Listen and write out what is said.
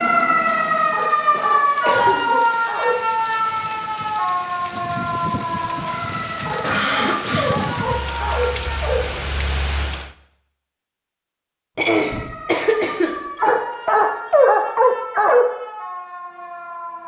(no speech)